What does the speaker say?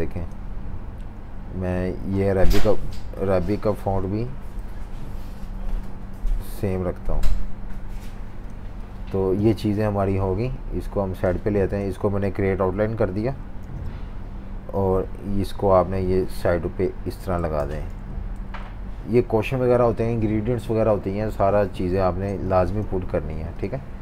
देखें मैं ये अरेबिक का फ़ॉन्ट भी सेम रखता हूँ। तो ये चीज़ें हमारी होगी, इसको हम साइड पे ले आते हैं। इसको मैंने क्रिएट आउटलाइन कर दिया और इसको आपने ये साइड पे इस तरह लगा दें। ये क्वेश्चन वगैरह होते हैं, इंग्रेडिएंट्स वगैरह होती हैं, सारा चीज़ें आपने लाजमी पुट करनी है, ठीक है।